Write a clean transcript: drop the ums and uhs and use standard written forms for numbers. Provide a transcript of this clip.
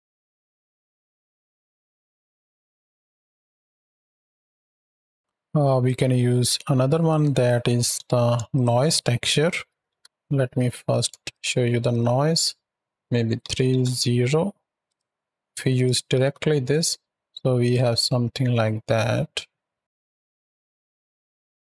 We can use another one, that is the noise texture. Let me first show you the noise, maybe 3.0. If we use directly this, so we have something like that.